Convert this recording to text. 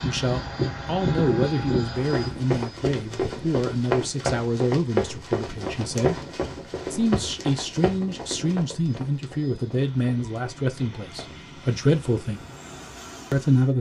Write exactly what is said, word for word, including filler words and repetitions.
We shall all know whether he was buried in that grave before another six hours are over, Mister Quarter-Page, he said. It seems a strange, strange thing to interfere with a dead man's last resting place. A dreadful thing. Breath out of the